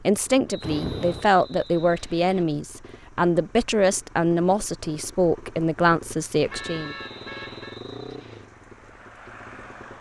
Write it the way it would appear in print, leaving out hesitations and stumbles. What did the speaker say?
Instinctively, they felt that they were to be enemies, and the bitterest animosity spoke in the glances they exchanged.